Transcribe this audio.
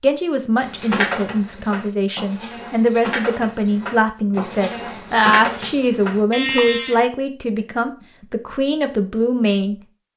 Genji was much interested in this conversation, and the rest of the company laughingly said, "Ah, she is a woman who is likely to become the Queen of the Blue Main."